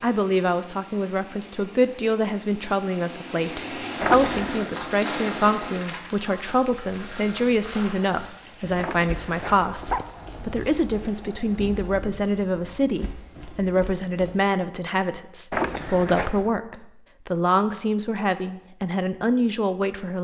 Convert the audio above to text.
I believe I was talking with reference to a good deal that has been troubling us of late. I was thinking of the strikes we have gone through, which are troublesome and injurious things enough, as I am finding to my cost. But there is a difference between being the representative of a city and the representative man of its inhabitants. Pulled up her work. The long seams were heavy and had an unusual weight for her